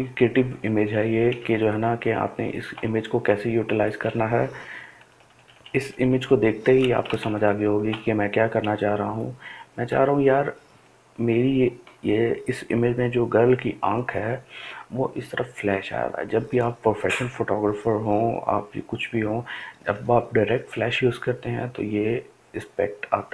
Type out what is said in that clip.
Creative image है ये कि जो है ना कि आपने इस इमेज को कैसे यूटिलाइज़ करना है। इस इमेज को देखते ही आपको समझ आ गई होगी कि मैं क्या करना चाह रहा हूँ। मैं चाह रहा हूँ यार मेरी ये इस इमेज में जो गर्ल की आंख है वो इस तरफ फ्लैश आ रहा है। जब भी आप प्रोफेशनल फ़ोटोग्राफ़र हों, आप कुछ भी हों, जब आप डायरेक्ट फ्लैश यूज़ करते हैं तो ये इस्पेक्ट आता